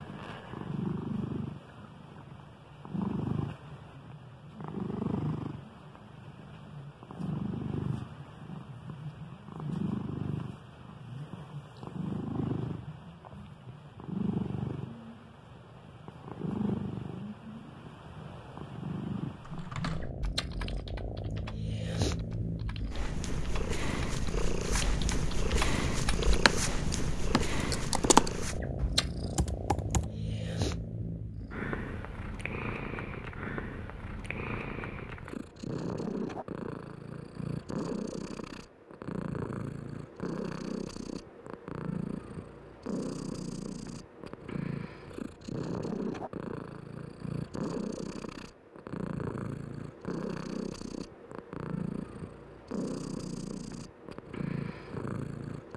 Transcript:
(no speech)